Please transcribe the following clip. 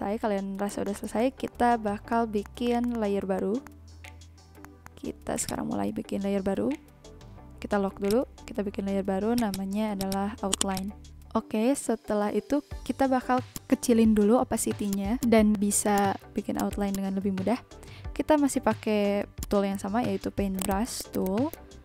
kalian rasa udah selesai, kita bakal bikin layer baru. Kita sekarang mulai bikin layer baru. Kita lock dulu, kita bikin layer baru, namanya adalah outline. Oke, setelah itu kita bakal kecilin dulu opacity-nya dan bisa bikin outline dengan lebih mudah. Kita masih pakai tool yang sama, yaitu paintbrush tool.